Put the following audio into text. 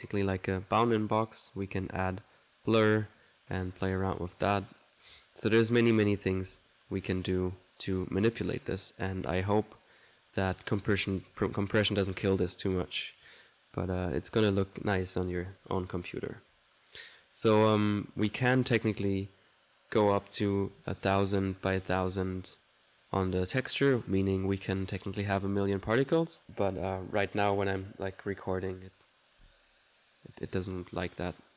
basically like a bound-in box. We can add blur and play around with that. So there's many things we can do to manipulate this, and I hope that compression doesn't kill this too much, but it's gonna look nice on your own computer. So we can technically go up to 1000 by 1000 on the texture, meaning we can technically have 1,000,000 particles, but right now when I'm like recording it doesn't like that.